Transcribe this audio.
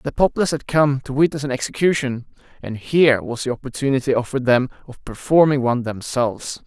The populace had come to witness an execution, and here was the opportunity offered them of performing one themselves.